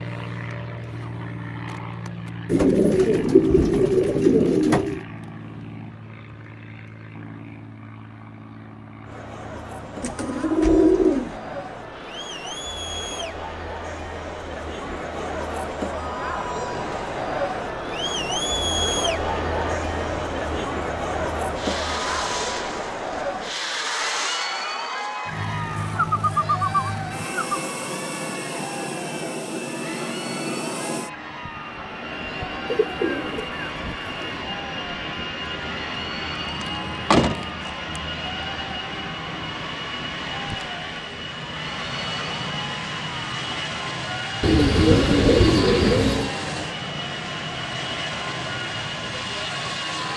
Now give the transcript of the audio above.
(no speech)